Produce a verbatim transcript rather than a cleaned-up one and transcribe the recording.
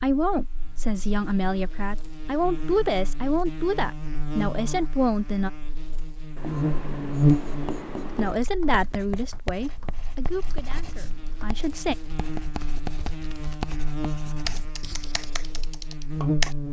"I won't," says young Amelia Pratt. "I won't do this, I won't do that." Now isn't won't enough? Now isn't that the rudest way? A goop could answer, "I should sing."